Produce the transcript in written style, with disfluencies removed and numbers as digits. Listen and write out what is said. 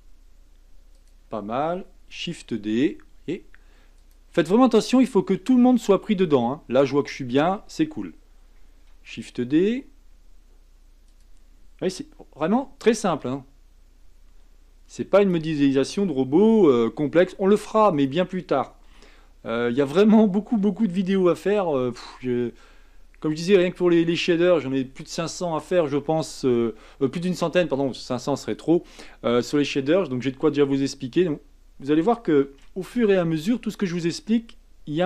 Pas mal. Shift D. Et faites vraiment attention, il faut que tout le monde soit pris dedans. Hein. Là, je vois que je suis bien, c'est cool. Shift D. Oui, c'est vraiment très simple. Hein. C'est pas une modélisation de robot complexe. On le fera, mais bien plus tard. Il y a vraiment beaucoup de vidéos à faire. Comme je disais, rien que pour les shaders, j'en ai plus de 500 à faire, je pense. Plus d'une centaine, pardon, 500 serait trop. Sur les shaders, donc j'ai de quoi déjà vous expliquer. Donc, vous allez voir que au fur et à mesure, tout ce que je vous explique,